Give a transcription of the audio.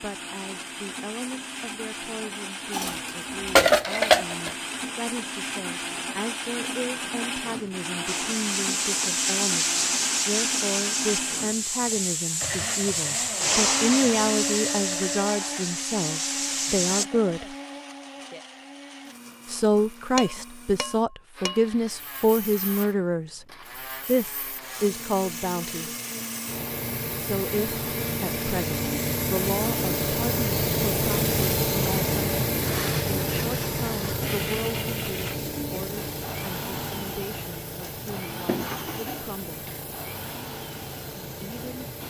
But as the elements of their poison do not agree with all elements, that is to say, as there is antagonism between these different elements, therefore this antagonism is evil. But in reality, as regards themselves, they are good. So Christ besought forgiveness for his murderers. This is called bounty. So if, at present, the law of pardon for promises to mankind, in a short time the world of grace, order, and the foundation of human life would crumble. Even